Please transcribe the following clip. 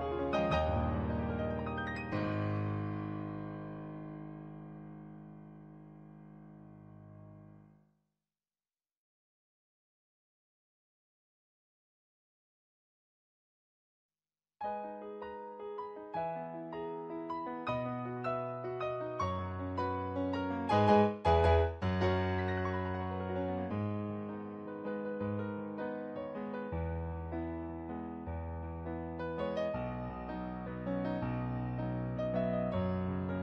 (no speech)